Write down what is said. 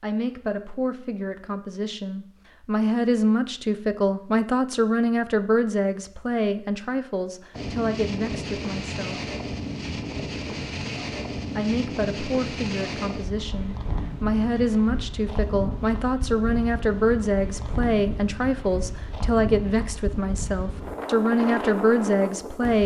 I make but a poor figure at composition. My head is much too fickle. My thoughts are running after birds' eggs, play, and trifles, till I get vexed with myself. I make but a poor figure at composition. My head is much too fickle. My thoughts are running after birds' eggs, play, and trifles, till I get vexed with myself. Running after birds' eggs, play,